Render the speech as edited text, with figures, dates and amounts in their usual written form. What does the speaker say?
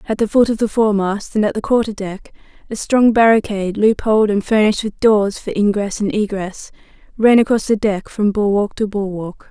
At the foot of the foremast and at the quarter-deck, a strong barricade, loopholed and furnished with doors for ingress and egress, ran across the deck from bulwark to bulwark.